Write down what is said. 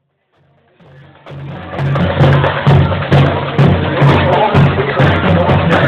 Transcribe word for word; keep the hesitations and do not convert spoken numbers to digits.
(no speech)